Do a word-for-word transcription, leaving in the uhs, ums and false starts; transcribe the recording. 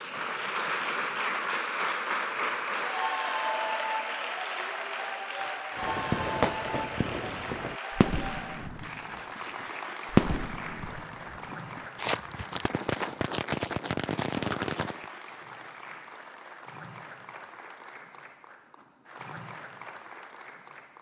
(no speech)